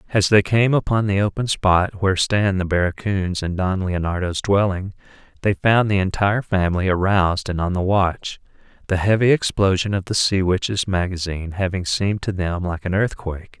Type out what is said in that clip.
As they came upon the open spot where stand the barracoons and Don Leonardo's dwelling, they found the entire family aroused and on the watch, the heavy explosion of the Sea Witch's magazine having seemed to them like an earthquake.